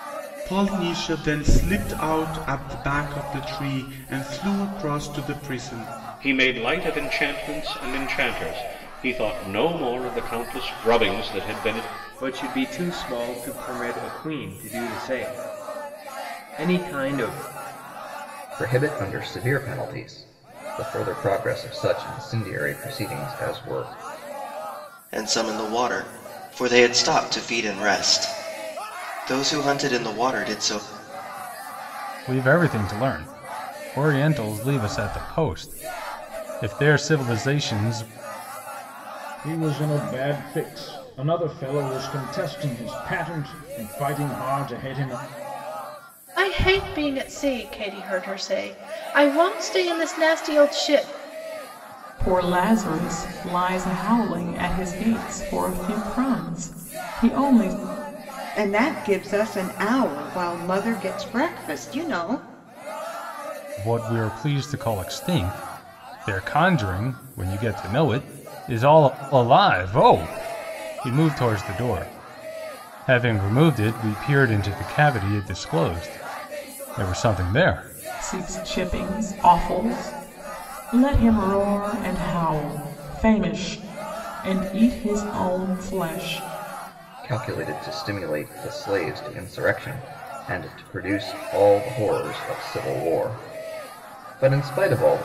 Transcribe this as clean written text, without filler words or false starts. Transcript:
Polynesia then slipped out up the back of the tree and flew across to the prison. He made light of enchantments and enchanters. He thought no more of the countless drubbings that had been... but should be too small to permit a queen to do the same. Any kind of... prohibit under severe penalties the further progress of such incendiary proceedings as were. And some in the water, for they had stopped to feed and rest. Those who hunted in the water did so. We've everything to learn. Orientals leave us at the post. If their civilizations... He was in a bad fix. Another fellow was contesting his patent and fighting hard to head him up. I hate being at sea, Katie heard her say. I won't stay in this nasty old ship. Poor Lazarus lies a-howling at his gates for a few crumbs. He only... And that gives us an hour while Mother gets breakfast, you know. What we are pleased to call extinct, their conjuring, when you get to know it, is all alive. Oh! He moved towards the door. Having removed it, we peered into the cavity it disclosed. There was something there. Seeks chippings, offals. Let him roar and howl, famish, and eat his own flesh. Calculated to stimulate the slaves to insurrection, and to produce all the horrors of civil war. But in spite of all